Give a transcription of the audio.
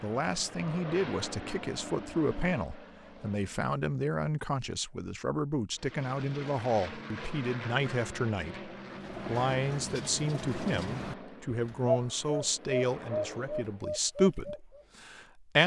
The last thing he did was to kick his foot through a panel, and they found him there unconscious with his rubber boot sticking out into the hall, repeated night after night. Lines that seemed to him to have grown so stale and disreputably stupid